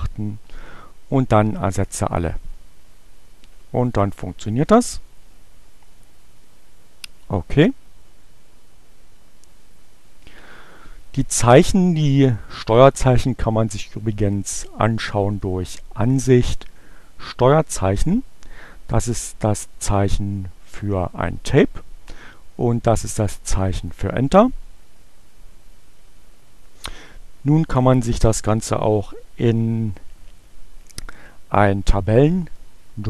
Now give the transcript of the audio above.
und dann ersetze alle. Und dann funktioniert das. Okay. Die Zeichen, die Steuerzeichen kann man sich übrigens anschauen durch Ansicht, Steuerzeichen. Das ist das Zeichen für ein Tape und das ist das Zeichen für Enter. Nun kann man sich das Ganze auch in ein Tabellenjournal